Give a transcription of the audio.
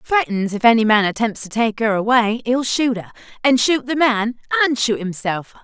Threatens if any man attempts to take her away, he'll shoot her, and shoot the man, and shoot himself.